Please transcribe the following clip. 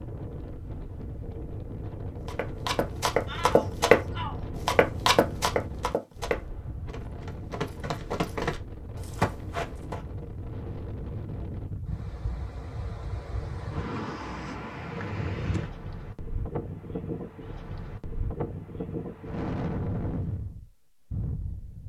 (no speech)